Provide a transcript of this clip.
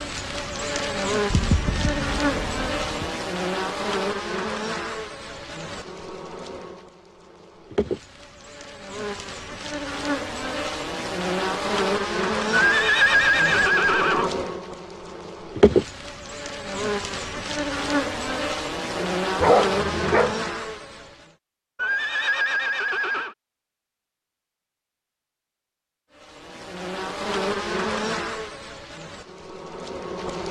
(no speech)